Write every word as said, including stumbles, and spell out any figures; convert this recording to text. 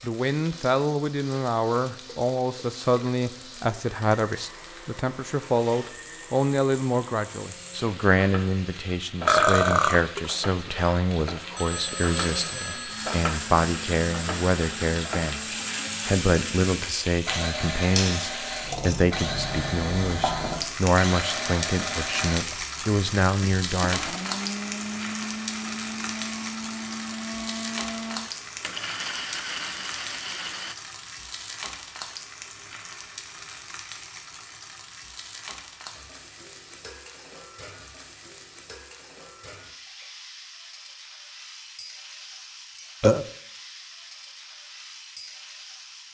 The wind fell within an hour, almost as suddenly as it had arisen. The temperature followed, only a little more gradually. So grand an invitation displayed in characters so telling was of course irresistible, and body care and weather care vanished. Had but little to say to my companions, as they could speak no English, nor I much Thlinkit or Chinook. It was now near dark. Uh.